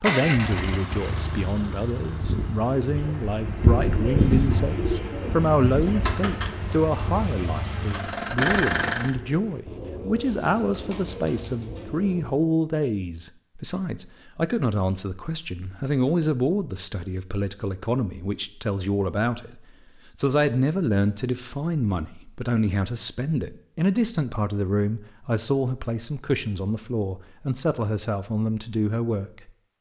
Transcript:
Avenge we rejoice beyond others, rising like bright-winged insects from our low estate to a higher life of glory and joy, which is ours for the space of 3 whole days. Besides, I could not answer the question, having always abhorred the study of political economy, which tells you all about it, so that I had never learned to define money, but only how to spend it. In a distant part of the room I saw her place some cushions on the floor, and settle herself on them to do her work.